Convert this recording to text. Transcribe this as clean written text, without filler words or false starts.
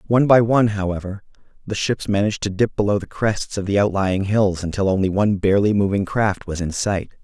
One by one, however, the ships managed to dip below the crests of the outlying hills until only one barely moving craft was in sight.